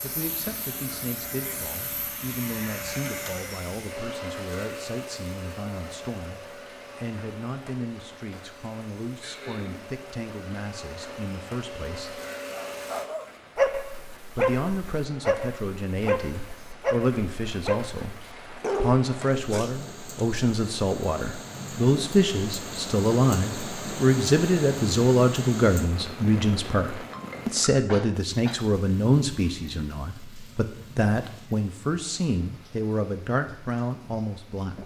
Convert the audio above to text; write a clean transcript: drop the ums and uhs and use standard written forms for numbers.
If we accept that these snakes did fall, even though not seen to fall by all the persons who were out sightseeing in a violent storm, and had not been in the streets crawling loose or in thick tangled masses in the first place, but the omnipresence of heterogeneity, or living fishes also, ponds of fresh water, oceans of salt water, those fishes, still alive, were exhibited at the Zoological Gardens, Regent's Park. It said whether the snakes were of a known species or not, but that, when first seen, they were of a dark brown, almost black.